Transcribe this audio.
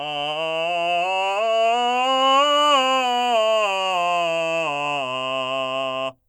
(no speech)